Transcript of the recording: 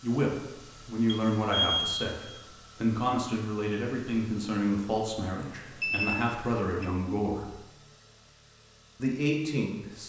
You will, when you learn what I have to say." Then Coniston related everything concerning the false marriage and the half-brother of young Gore. "The 18th